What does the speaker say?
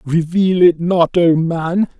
Reveal it not, O man!